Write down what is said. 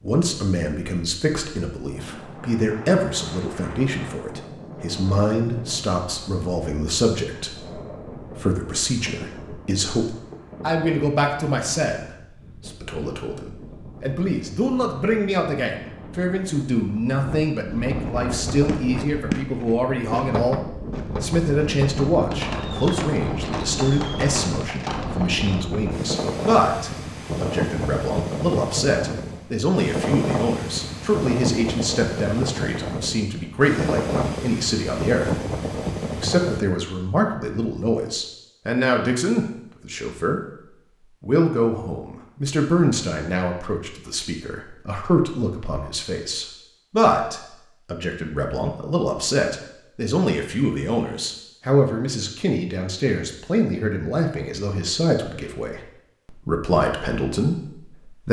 Once a man becomes fixed in a belief, be there ever so little foundation for it, his mind stops revolving the subject. Further procedure is hope. I will go back to my cell, Spatola told him. And please, do not bring me out again. Fervents who do nothing but make life still easier for people who already hung it all. Smith had a chance to watch, at close range, the distorted S-motion of the machine's wings. But, objected Reblong, a little upset, there's only a few of the owners. Shortly his agent stepped down the street, which seemed to be greatly like any city on the earth, except that there was remarkably little noise. And now, Dixon, the chauffeur, we'll go home. Mr. Bernstein now approached the speaker, a hurt look upon his face. But, objected Reblong, a little upset, there's only a few of the owners. However, Mrs. Kinney downstairs plainly heard him laughing as though his sides would give way. Replied Pendleton.